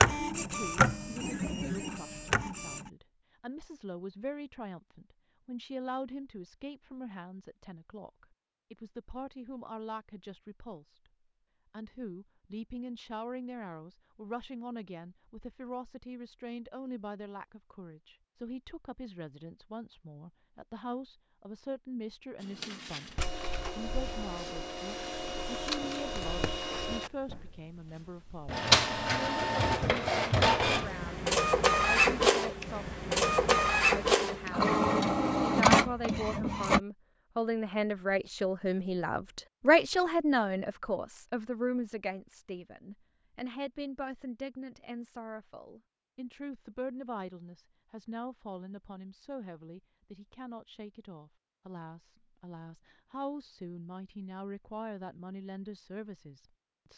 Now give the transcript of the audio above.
The tea was a good deal crushed and confounded, and Mrs. Low was very triumphant when she allowed him to escape from her hands at 10 o'clock. It was the party whom Arlac had just repulsed, and who, leaping and showering their arrows, were rushing on again with a ferocity restrained only by their lack of courage. So he took up his residence once more at the house of a certain Mr. and Mrs. Bunce in Great Marlborough Street, with whom he had lodged when he first became a member of Parliament. He died while they brought him home, holding the hand of Rachel, whom he loved. Rachel had known, of course, of the rumours against Stephen, and had been both indignant and sorrowful. In truth, the burden of idleness has now fallen upon him so heavily that he cannot shake it off. Alas, alas, how soon might he now require that money lender's services!